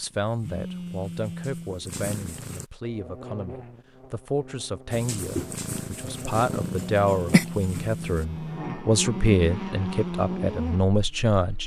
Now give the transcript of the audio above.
found that, while Dunkirk was abandoned on a plea of economy, the fortress of Tangier, which was part of the dower of Queen Catherine, was repaired and kept up at an enormous charge.